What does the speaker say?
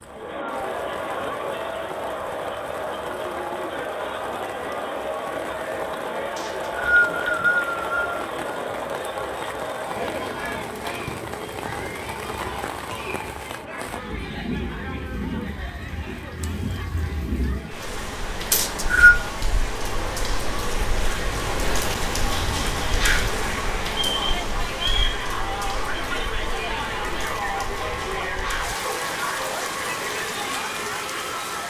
(no speech)